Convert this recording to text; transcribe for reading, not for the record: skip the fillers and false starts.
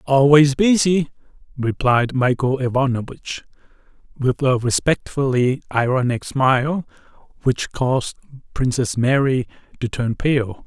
"Always busy," replied Michael Ivanovich, with a respectfully ironic smile, which caused Princess Mary to turn pale.